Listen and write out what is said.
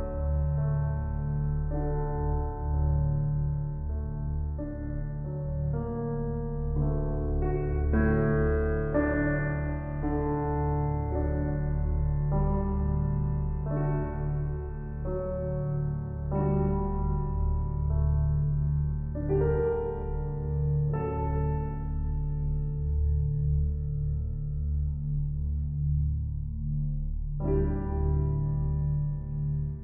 (no speech)